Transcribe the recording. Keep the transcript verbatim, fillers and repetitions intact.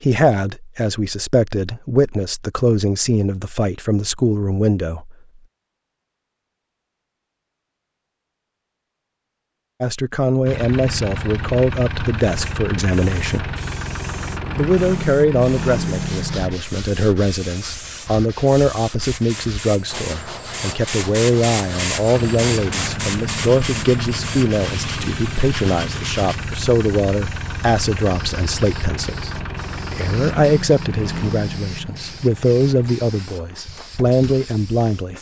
He had, as we suspected, witnessed the closing scene of the fight from the schoolroom window. Master Conway and myself were called up to the desk for examination. The widow carried on the dressmaking establishment at her residence on the corner opposite Meeks's drugstore, and kept a wary eye on all the young ladies from Miss Dorothy Gibbs's Female Institute who patronized the shop for soda water, acid drops, and slate pencils. Here I accepted his congratulations, with those of the other boys, blandly and blindly,